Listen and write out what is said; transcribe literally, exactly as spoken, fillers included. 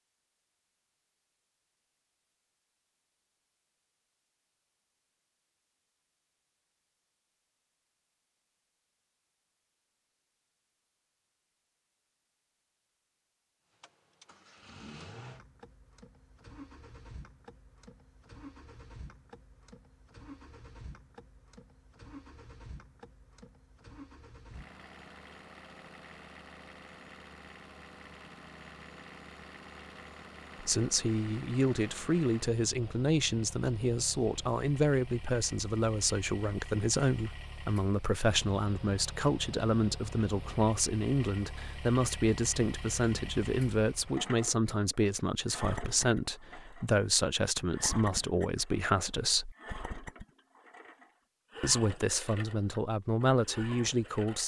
Since he yielded freely to his inclinations, the men he has sought are invariably persons of a lower social rank than his own. Among the professional and most cultured element of the middle class in England, there must be a distinct percentage of inverts, which may sometimes be as much as five percent, though such estimates must always be hazardous. As with this fundamental abnormality, usually called